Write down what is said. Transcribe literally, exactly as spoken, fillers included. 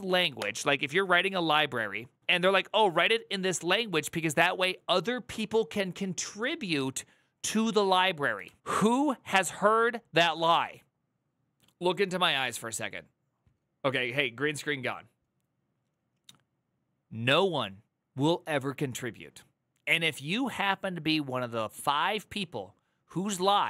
language, like if you're writing a library and they're like, oh, write it in this language because that way other people can contribute to the library. Who has heard that lie? Look into my eyes for a second. Okay, hey, green screen gone. No one will ever contribute. And if you happen to be one of the five people whose lie